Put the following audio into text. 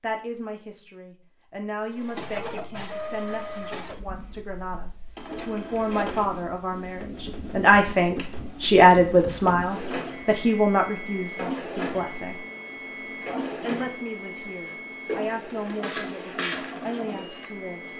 That is my history, and now you must beg the king to send messengers at once to Granada, to inform my father of our marriage, and I think," she added with a smile, "that he will not refuse us his blessing. And let me live here. I ask no more for Hildebrand, I only ask to live.